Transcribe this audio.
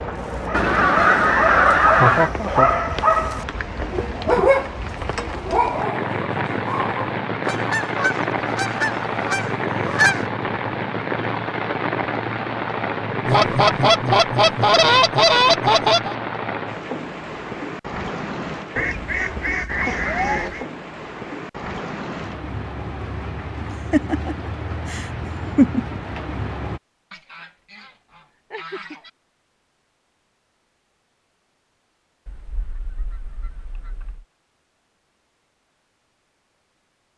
(no speech)